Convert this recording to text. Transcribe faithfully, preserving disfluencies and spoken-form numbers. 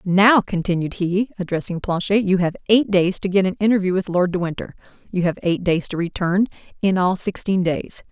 Now, continued he, addressing Planchet, you have eight days to get an interview with Lord de Winter. You have eight days to return, in all sixteen days.